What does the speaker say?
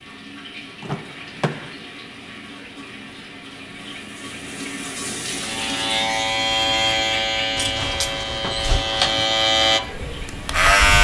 (no speech)